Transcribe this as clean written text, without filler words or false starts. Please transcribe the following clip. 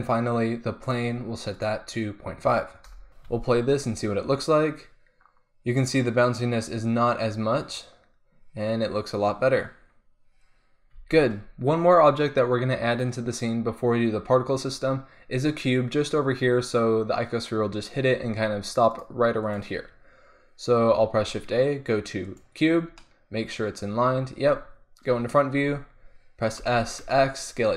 Finally, the plane, we'll set that to 0.5. We'll play this and see what it looks like. You can see the bounciness is not as much, and it looks a lot better. Good. One more object that we're going to add into the scene before we do the particle system is a cube just over here, so the icosphere will just hit it and kind of stop right around here. So I'll press Shift A, go to cube, make sure it's inlined. Yep. Go into front view, press S, X, scale it